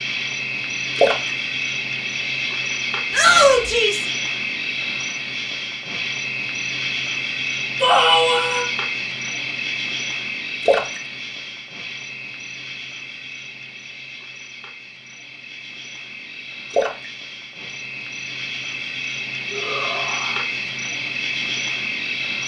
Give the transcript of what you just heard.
Oh, jeez!